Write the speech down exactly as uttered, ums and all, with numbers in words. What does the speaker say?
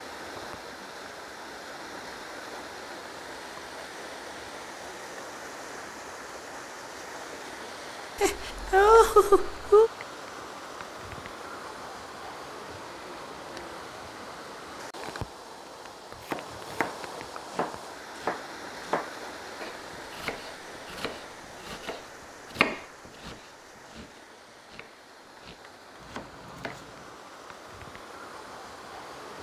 (no speech)